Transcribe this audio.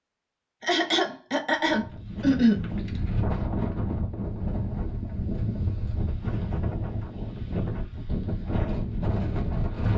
(no speech)